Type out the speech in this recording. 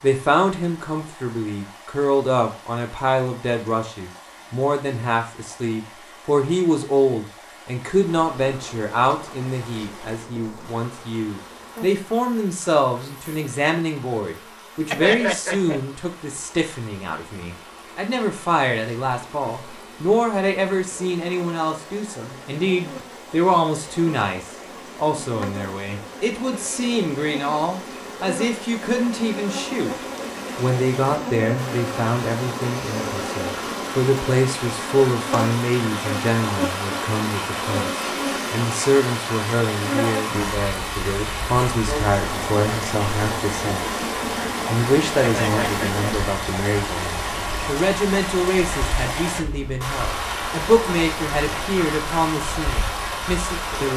They found him comfortably curled up on a pile of dead rushes, more than half asleep, for he was old, and could not venture out in the heat as he once used. They formed themselves into an examining board, which very soon took the stiffening out of me. I'd never fired at a glass ball, nor had I ever seen anyone else do so. Indeed, they were almost too nice, also in their way. It would seem, Greenall, as if you couldn't even shoot. When they got there, they found everything innovative, for the place was full of fine ladies and gentlemen who had come with the prince, and the servants were hurrying here and there to go to Hans' cart before he saw half the set, and he wished that his aunt would remember about the merry-go-round. The regimental races had recently been held. A bookmaker had appeared upon the scene.